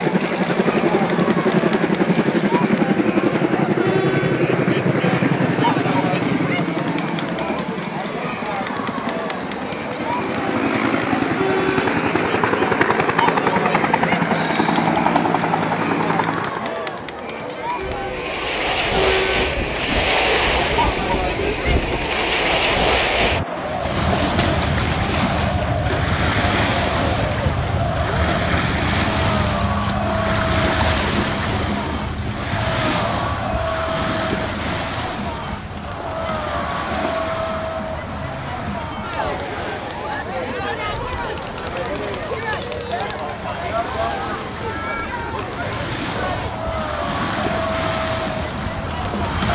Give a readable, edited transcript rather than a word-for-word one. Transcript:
(no speech)